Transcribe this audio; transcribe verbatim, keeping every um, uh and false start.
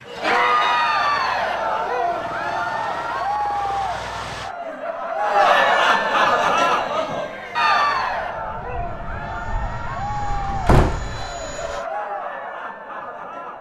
(no speech)